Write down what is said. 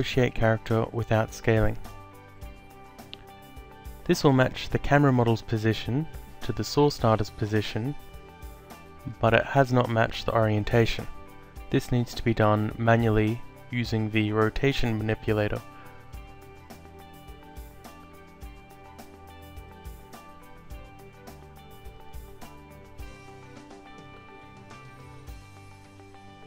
associate character without scaling. This will match the camera model's position to the source data's position, but it has not matched the orientation. This needs to be done manually using the rotation manipulator.